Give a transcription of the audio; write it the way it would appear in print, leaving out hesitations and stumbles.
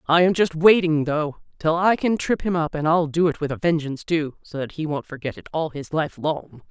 I am just waiting, though, till I can trip him up, and I'll do it with a vengeance, too, so that he won't forget it all his life long."